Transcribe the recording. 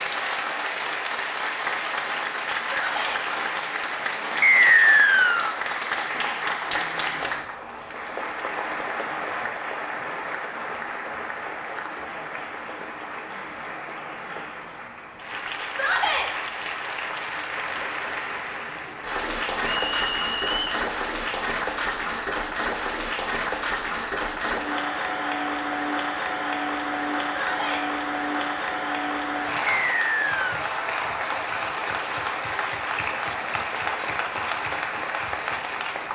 (no speech)